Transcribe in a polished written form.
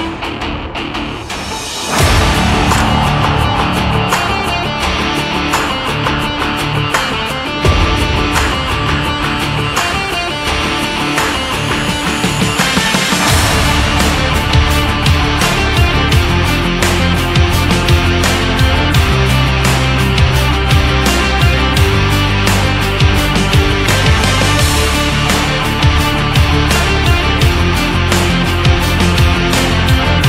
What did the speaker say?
(no speech)